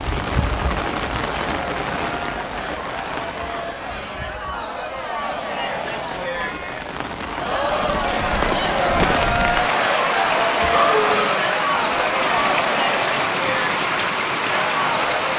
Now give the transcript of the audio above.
(no speech)